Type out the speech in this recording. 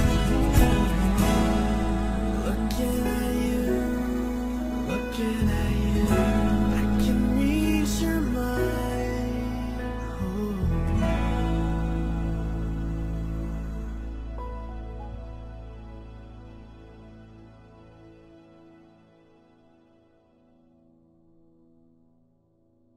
(no speech)